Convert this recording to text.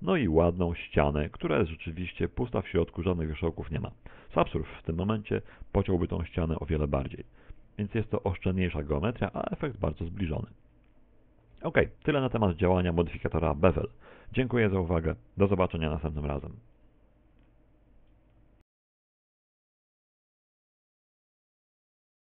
no i ładną ścianę, która jest rzeczywiście pusta w środku, żadnych wierzchołków nie ma. Subsurf w tym momencie pociąłby tą ścianę o wiele bardziej. Więc jest to oszczędniejsza geometria, a efekt bardzo zbliżony. Ok, tyle na temat działania modyfikatora Bevel. Dziękuję za uwagę, do zobaczenia następnym razem.